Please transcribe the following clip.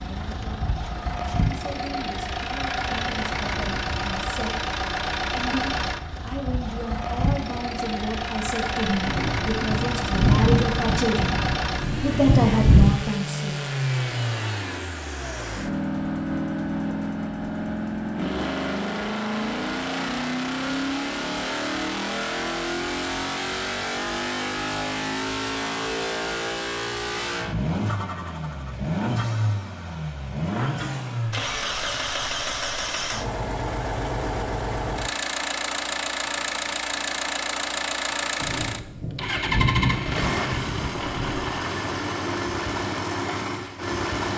So yes, that is happened. So and I went beyond all bounds in what I said to him. We proposed for marriage and for children. With that, I had no time. So